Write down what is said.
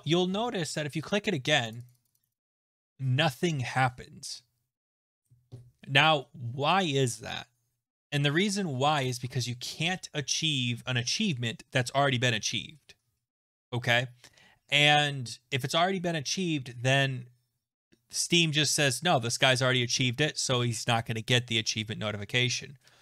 you'll notice that if you click it again, nothing happens. Now, why is that? And the reason why is because you can't achieve an achievement that's already been achieved. Okay? And if it's already been achieved, then Steam just says, no, this guy's already achieved it, so he's not going to get the achievement notification.